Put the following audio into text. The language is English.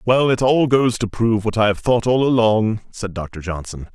"Well, it all goes to prove what I have thought all along," said Dr. Johnson.